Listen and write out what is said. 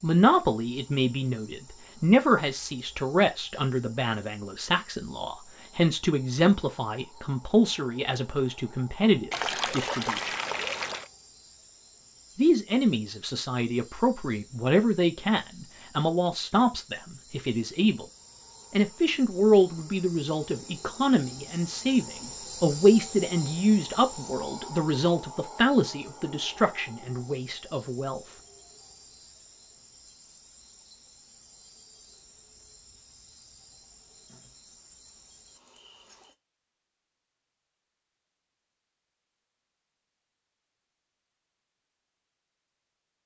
Monopoly, it may be noted, never has ceased to rest under the ban of Anglo Saxon law; hence to exemplify compulsory as opposed to competitive distribution. These enemies of society appropriate whatever they can, and the law stops them if it is able. An efficient world would be the result of economy and saving; a wasted and used up world the result of the fallacy of the destruction and waste of wealth.